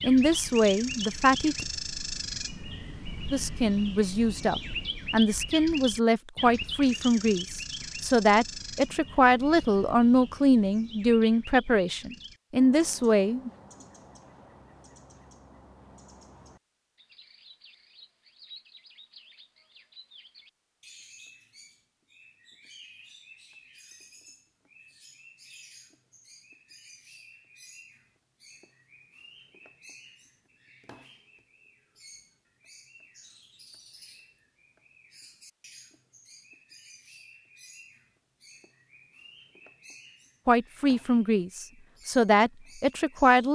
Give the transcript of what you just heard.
In this way, the fatty the skin was used up, and the skin was left quite free from grease, so that it required little or no cleaning during preparation. In this way, quite free from grease, so that it required